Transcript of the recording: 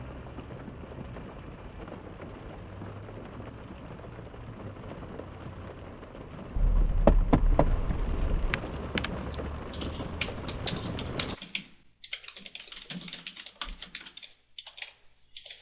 (no speech)